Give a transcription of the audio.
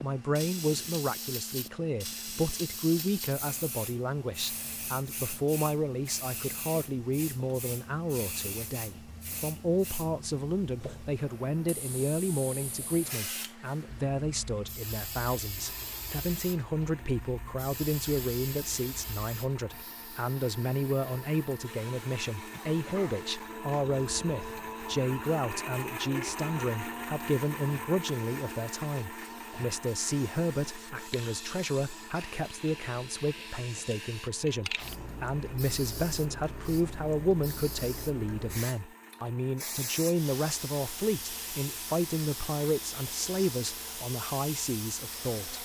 My brain was miraculously clear, but it grew weaker as the body languished, and before my release I could hardly read more than an hour or two a day. From all parts of London they had wended in the early morning to greet me, and there they stood in their thousands. 1,700 people crowded into a room that seats 900, and as many were unable to gain admission. A. Hilbich, R.O. Smith, J. Grout and G. Standring had given ungrudgingly of their time. Mr. C. Herbert, acting as treasurer, had kept the accounts with painstaking precision, and Mrs. Besant had proved how a woman could take the lead of men. I mean, to join the rest of our fleet in fighting the pirates and slavers on the high seas of thought.